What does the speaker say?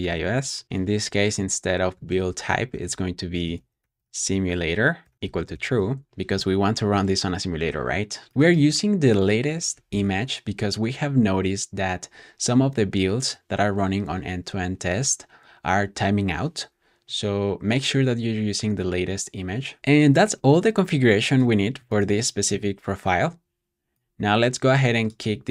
iOS. In this case, instead of build type, it's going to be simulator equal to true, because we want to run this on a simulator, right? We're using the latest image because we have noticed that some of the builds that are running on end-to-end test are timing out. So make sure that you're using the latest image. And that's all the configuration we need for this specific profile. Now let's go ahead and kick